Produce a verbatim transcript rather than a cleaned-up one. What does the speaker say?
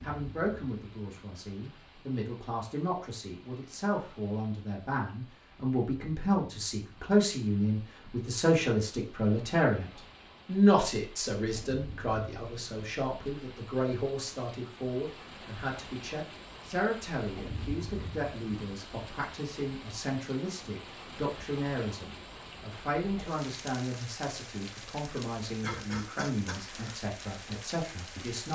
Having broken with the bourgeoisie, the middle-class democracy would itself fall under their ban and would be compelled to seek a closer union with the socialistic proletariat. "Not it, Sir Risdon!" cried the other so sharply that the grey horse started forward and had to be checked. Tseretelli accused the cadet leaders of practising a centralistic doctrinarism, of failing to understand the necessity for compromising with the Ukrainians, et cetera, et cetera. This